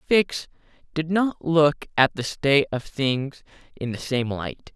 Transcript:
fix did not look at the state of things in the same light.